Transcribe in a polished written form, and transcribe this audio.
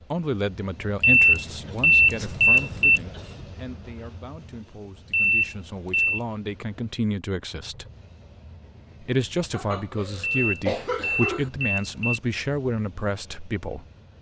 Only let the material interests once get a firm footing, and they are bound to impose the conditions on which alone they can continue to exist. It is justified because the security which it demands must be shared with an oppressed people.